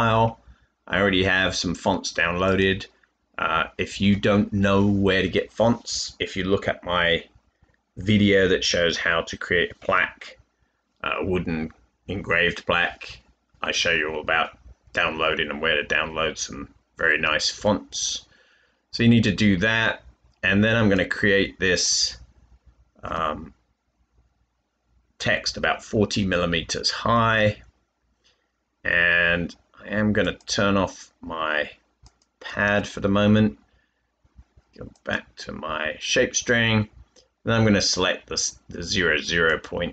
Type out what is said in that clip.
file. I already have some fonts downloaded. If you don't know where to get fonts, if you look at my video that shows how to create a plaque, a wooden engraved plaque, I show you all about downloading and where to download some very nice fonts. So you need to do that, and then I'm going to create this text about 40 millimeters high, and I am going to turn off my pad for the moment, go back to my shape string, then I'm going to select the 0, 0 point